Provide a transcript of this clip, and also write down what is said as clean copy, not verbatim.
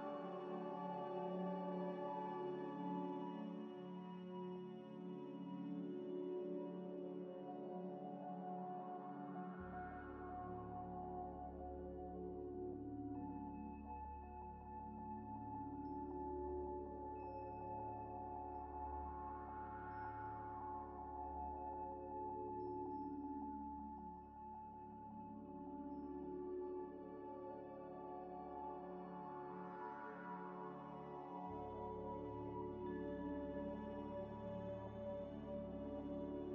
(no speech)